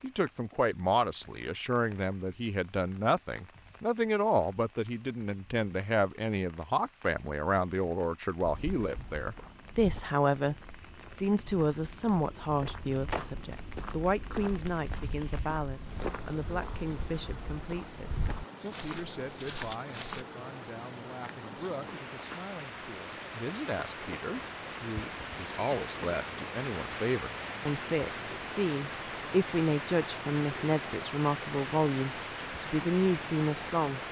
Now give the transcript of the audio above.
He took them quite modestly, assuring them that he had done nothing at all, but that he didn't intend to have any of the Hawk family around the old orchard while he lived there. This, however, seems to us a somewhat harsh view of the subject. The White Queen's Knight begins a ballad, and the Black King's Bishop completes it. So Peter said goodbye and took on down the Laughing Brook to the Smiling Pool. Visit asked Peter, who was always glad to do anyone a favor. And fifth, seemed, if we may judge from Miss Nesbit's remarkable volume, to be the new theme of song.